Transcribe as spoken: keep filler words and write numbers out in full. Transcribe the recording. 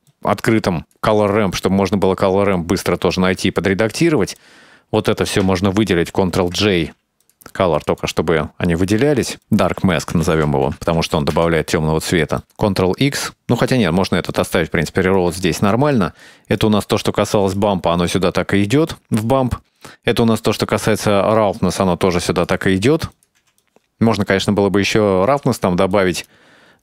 открытом ColorRamp, чтобы можно было ColorRamp быстро тоже найти и подредактировать. Вот это все можно выделить контрол-J. Color только, чтобы они выделялись. Dark Mask назовем его, потому что он добавляет темного цвета. контрол-X. Ну, хотя нет, можно этот оставить, в принципе, reroll здесь нормально. Это у нас то, что касалось бампа, оно сюда так и идет, в бамп. Это у нас то, что касается roughness, оно тоже сюда так и идет. Можно, конечно, было бы еще roughness там добавить,